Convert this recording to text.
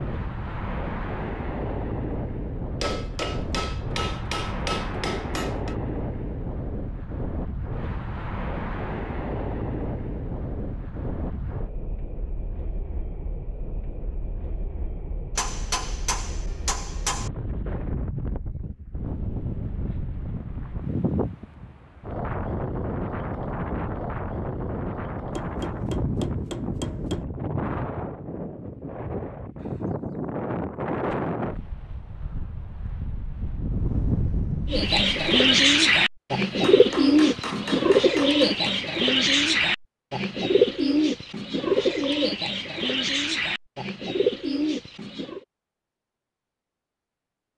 (no speech)